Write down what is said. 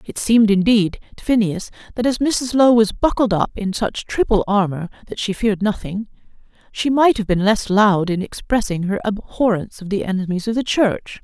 It seemed indeed to Phineas that as Mrs. Low was buckled up in such triple armour that she feared nothing, she might have been less loud in expressing her abhorrence of the enemies of the Church.